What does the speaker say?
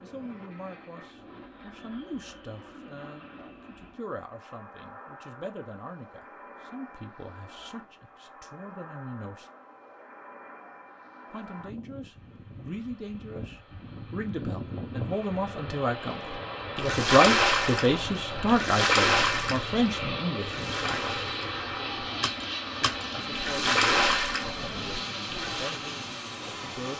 His only remark was, "There's some new stuff, Katakura or something, which is better than Arnica. Some people have such extraordinary nose. Find them dangerous? Really dangerous? Ring the bell and hold them off until I come." He was a bright, vivacious, dark-eyed fellow, more French than English in style. As a 14-year-old, was not a good